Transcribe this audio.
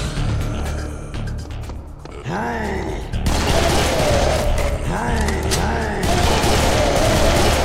(no speech)